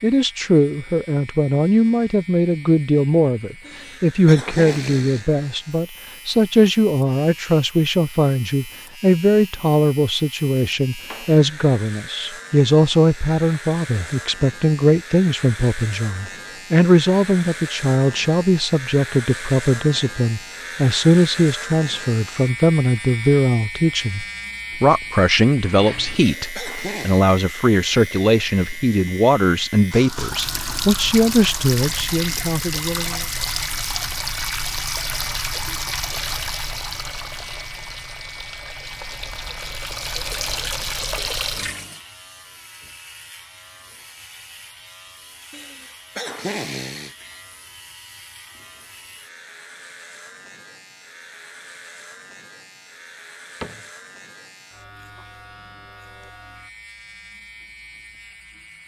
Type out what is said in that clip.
"It is true," her aunt went on, "you might have made a good deal more of it, if you had cared to do your best. But, such as you are, I trust we shall find you a very tolerable situation as governess." He is also a pattern father, expecting great things from Popenjoy, and resolving that the child shall be subjected to proper discipline as soon as he is transferred from feminine to virile teaching. Rock crushing develops heat and allows a freer circulation of heated waters and vapors. What she understood, she encountered willingly.